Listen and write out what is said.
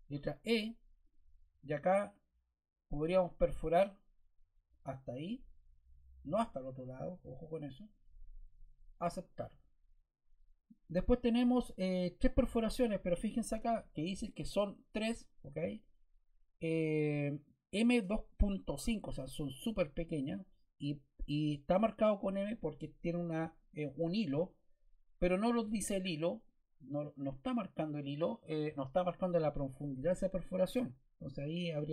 letra E, y acá podríamos perforar hasta ahí, no hasta el otro lado, ojo con eso. Aceptar. Después tenemos 3 perforaciones, pero fíjense acá que dice que son 3, ¿ok? M2.5, o sea, son súper pequeñas y está marcado con M porque tiene un hilo, pero no lo dice el hilo, no está marcando el hilo, no está marcando la profundidad de esa perforación. Entonces ahí habría